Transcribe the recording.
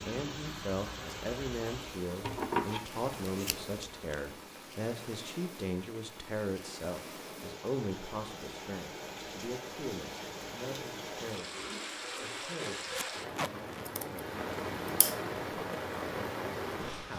and he felt every man feel in hot moments of such terror, that his chief danger was terror itself, his only possible strength, to be a coolness, never terror.